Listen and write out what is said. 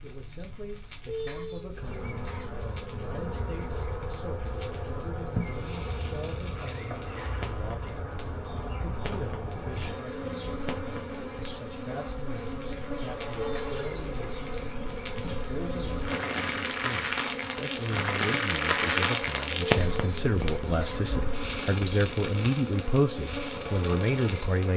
It was simply the camp of a company of United States soldiers quartered in the sheltered areas of log cabins. You could feel the fish of such vast numbers that they were fairly especially in the original projectile, which has considerable elasticity. Hard was therefore immediately posted when the remainder of the party lay